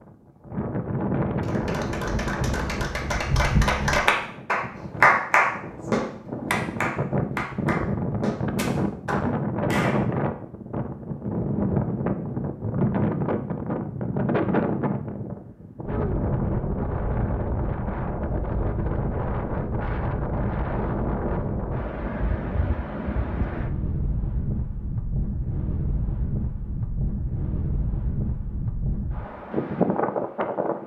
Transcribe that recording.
(no speech)